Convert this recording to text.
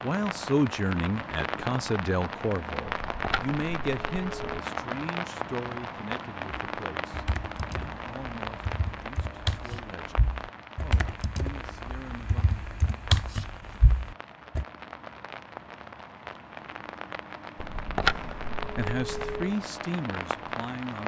While sojourning at Casa del Corvo, you may get hints of a strange story connected with the place, and almost reduced to a legend. Oh, in the Sierra Nevada. It has 3 steamers plying on